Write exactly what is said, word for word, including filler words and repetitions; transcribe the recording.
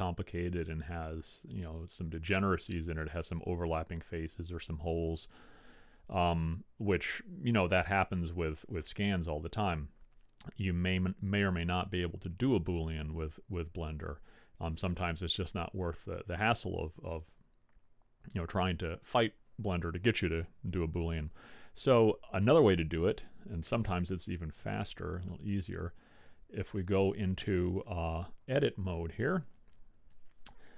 complicated and has, you know, some degeneracies in it. It has some overlapping faces or some holes, um, which, you know, that happens with, with scans all the time. You may may or may not be able to do a Boolean with, with Blender. Um, sometimes it's just not worth the, the hassle of, of, you know, trying to fight Blender to get you to do a Boolean. So another way to do it, and sometimes it's even faster, a little easier, if we go into uh, edit mode here,